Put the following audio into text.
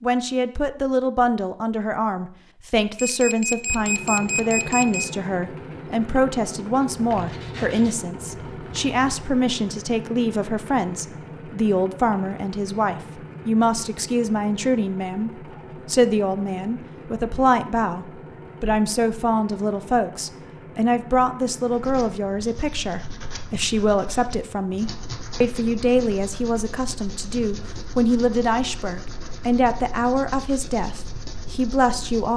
when she had put the little bundle under her arm, thanked the servants of Pine Farm for their kindness to her, and protested once more her innocence. She asked permission to take leave of her friends, the old farmer and his wife. "You must excuse my intruding, ma'am," said the old man, with a polite bow, "but I'm so fond of little folks, and I've brought this little girl of yours a picture, if she will accept it from me. I prayed for you daily as he was accustomed to do when he lived at Eichberg, and at the hour of his death he blessed you all.